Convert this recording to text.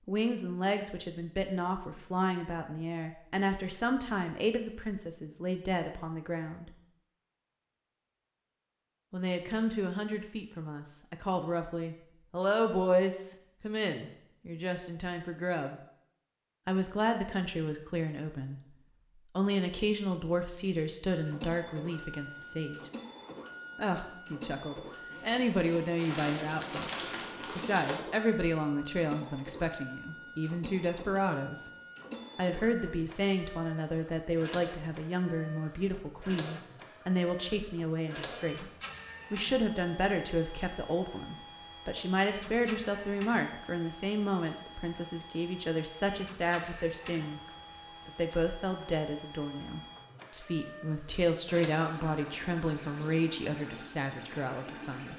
Wings and legs which had been bitten off were flying about in the air, and after some time 8 of the princesses lay dead upon the ground. When they had come to 100 feet from us, I called roughly, "Hello, boys! Come in. You're just in time for grub." I was glad the country was clear and open. Only an occasional dwarf cedar stood in dark relief against the sage. "Oh," he chuckled, "anybody would know you by your outfit. Besides, everybody along the trail has been expecting you, even 2 desperados." I have heard the bees saying to one another that they would like to have a younger and more beautiful queen, and they will chase me away in disgrace. We should have done better to have kept the old one, but she might have spared herself the remark, for in the same moment the princesses gave each other such a stab with their stings that they both fell dead as a doornail. At his feet, with tail straight out and body trembling from rage, he uttered a savage growl of defiance.